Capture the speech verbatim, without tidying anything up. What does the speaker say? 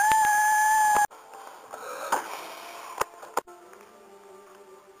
(no speech)